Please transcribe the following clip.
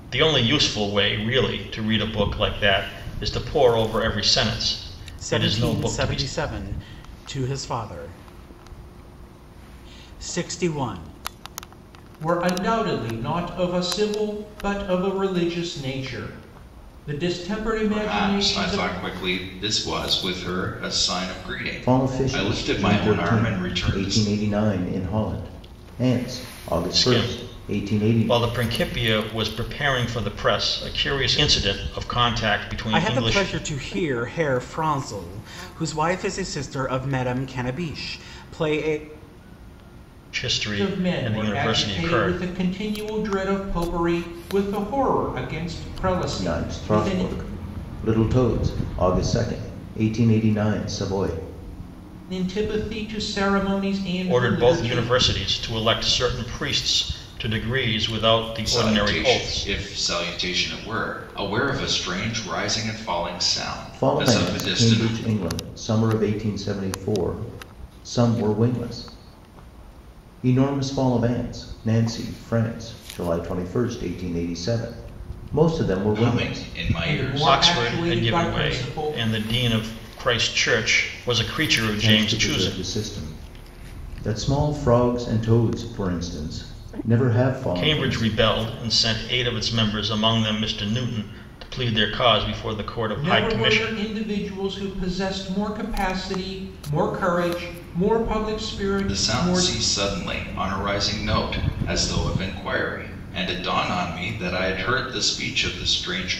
The only useful way, really, to read a book like that is to pore over every sentence. 1777, to his father. 61. Were undoubtedly not of a civil, but of a religious nature. The distempered imagination. Perhaps, I thought quickly, this was, with her, a sign of greeting. Paul Fisher, I lifted my own arm and returned 1889 in Holland. Hence, August 1st, 1880. While the Principia was preparing for the press, a curious incident of contact between English... I had the pleasure to hear Herr Franzl, whose wife is a sister of Madame Cannabich, play a... history and the university occurred. With the continual dread of popery, with the horror against prelacy. Strasbourg. Little Toads, August 2nd, 1889, Savoy. Antipathy to ceremonies and ordered both universities to elect certain priests to degrees without the ordinary oaths. If salutation it were, aware of a strange rising and falling sound. Fall as of a distant... Cambridge, England, summer of 1874. Some were wingless. Enormous fall of ants, Nancy, France, July 21st, 1887. Most of them were wingless. In my ears. Oxford had given way, and the Dean of Christ Church was a creature of James choosing. The system. That small frogs and toads, for instance, never have fallen. Cambridge rebelled and sent 8 of its members, among them Mr. Newton, to plead their cause before the Court of High Commission. Never were there individuals who possessed more capacity, more courage, more public spirit. The sound ceased suddenly on a rising note, as though of inquiry, and it dawned on me that I had heard the speech of the strange